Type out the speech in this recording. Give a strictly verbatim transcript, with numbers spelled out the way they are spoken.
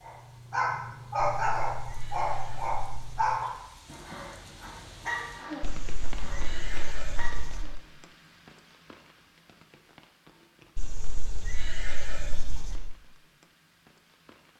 (no speech)